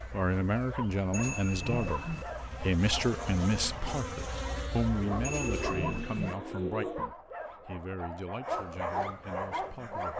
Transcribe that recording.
are an American gentleman and his daughter, a Mr. and Miss Parker, whom we met on the train coming up from Brighton. A very delightful gentleman and most popular